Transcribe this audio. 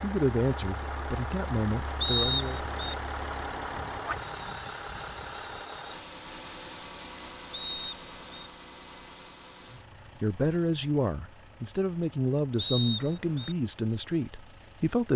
He would have answered, but at that moment, there are no... You're better as you are, instead of making love to some drunken beast in the street. He felt